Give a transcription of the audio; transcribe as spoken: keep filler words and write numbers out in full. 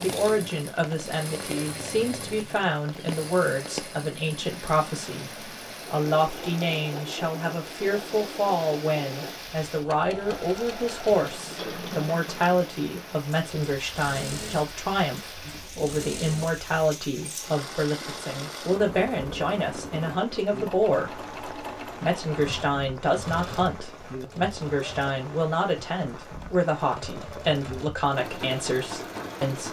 The origin of this enmity seems to be found in the words of an ancient prophecy. A lofty name shall have a fearful fall when, as the rider over his horse, the mortality of Metzengerstein shall triumph over the immortality of Berlifitzing. Will the Baron join us in a hunting of the boar? Metzengerstein does not hunt. Metzengerstein will not attend, were the haughty and laconic answers.